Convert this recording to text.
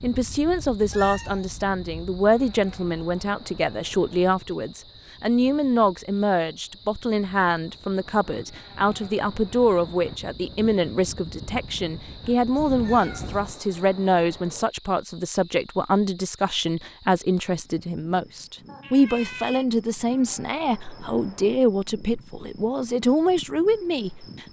In pursuance of this last understanding, the worthy gentlemen went out together shortly afterwards, and Newman Noggs emerged, bottle in hand, from the cupboard, out of the upper door of which, at the imminent risk of detection, he had more than once thrust his red nose when such parts of the subject were under discussion as interested him most. "We both fell into the same snare. Oh dear, what a pitfall it was! It almost ruined me.